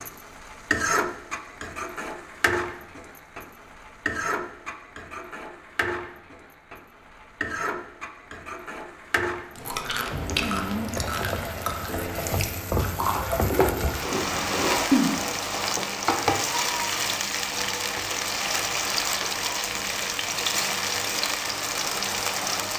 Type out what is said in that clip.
(no speech)